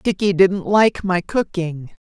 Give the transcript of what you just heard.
Kiki didn't like my cooking.